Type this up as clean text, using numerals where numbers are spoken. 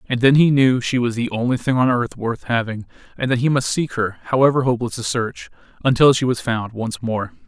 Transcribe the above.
And then he knew she was the only thing on earth worth having, and that he must seek her, however hopeless the search, until she was found once more.